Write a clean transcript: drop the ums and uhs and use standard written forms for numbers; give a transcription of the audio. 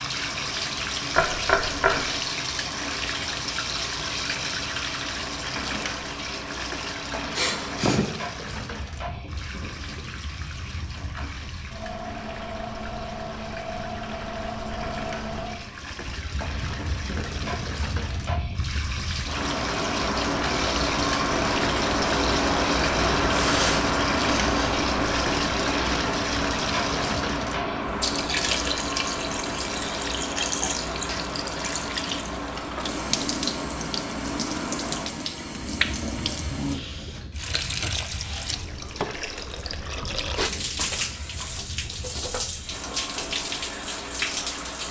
(no speech)